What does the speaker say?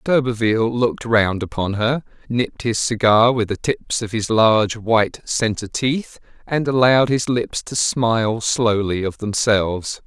D'Urberville looked round upon her, nipped his cigar with the tips of his large white centre teeth, and allowed his lips to smile slowly of themselves.